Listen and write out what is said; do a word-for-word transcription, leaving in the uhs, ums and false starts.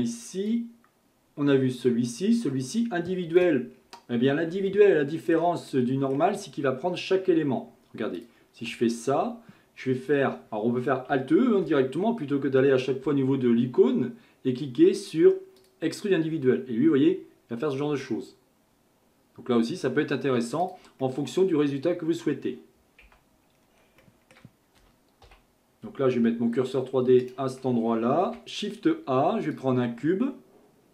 Ici, on a vu celui-ci, celui-ci individuel. Eh bien, l'individuel, la différence du normal, c'est qu'il va prendre chaque élément. Regardez, si je fais ça, je vais faire, alors on peut faire Alt E hein, directement, plutôt que d'aller à chaque fois au niveau de l'icône et cliquer sur Extrude individuel. Et lui, vous voyez, il va faire ce genre de choses. Donc là aussi, ça peut être intéressant en fonction du résultat que vous souhaitez. Donc là, je vais mettre mon curseur trois D à cet endroit-là. Shift A, je vais prendre un cube.